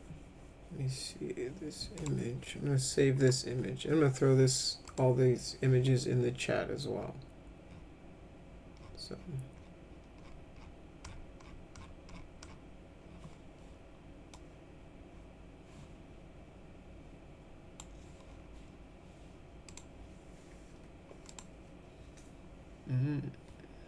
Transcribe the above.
Let me see this image. I'm going to save this image. I'm going to throw all these images in the chat as well. So